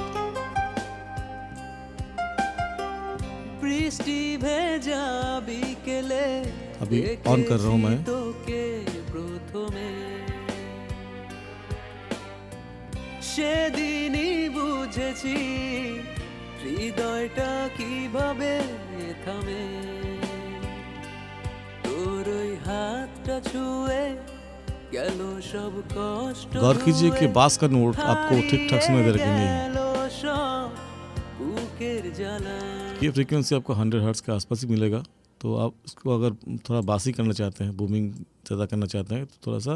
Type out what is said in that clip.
अभी ऑन कर रहा हूँ मैं। সেদিনই বুঝেছি হৃদয়টা কিভাবে থামে, তোর ওই হাতটা ছুঁয়ে গেল সব কষ্ট। गौर कीजिए कि बास का नोट आपको ठीक ठाक सुनाई दे रहा है। ये फ्रीक्वेंसी आपको 100 हर्ट्ज के आसपास ही मिलेगा। तो आप इसको अगर थोड़ा बासी करना चाहते हैं, बूमिंग ज़्यादा करना चाहते हैं, तो थोड़ा सा